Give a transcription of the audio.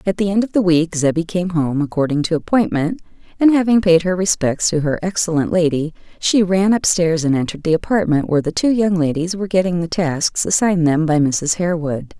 At the end of the week, Zebby came home according to appointment, and having paid her respects to her excellent lady, she ran upstairs and entered the apartment where the two young ladies were getting the tasks assigned them by Mrs. Harewood.